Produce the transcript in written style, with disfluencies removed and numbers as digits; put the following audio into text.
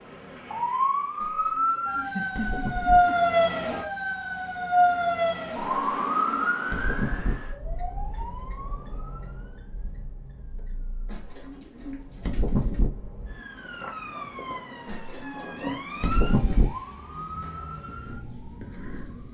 (no speech)